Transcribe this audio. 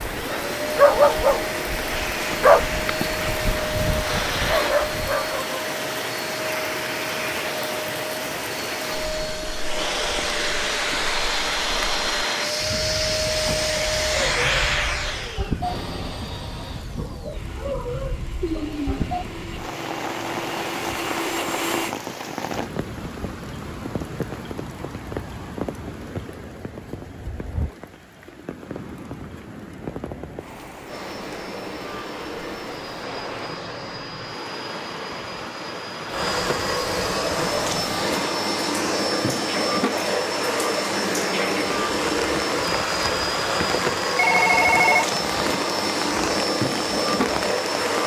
(no speech)